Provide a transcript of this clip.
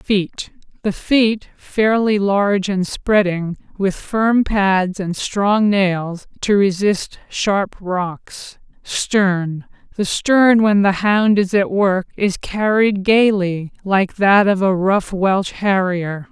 Feet. The feet, fairly large and spreading, with firm pads and strong nails to resist sharp rocks. Stern. The stern, when the hound is at work, is carried gaily, like that of a rough Welsh Harrier.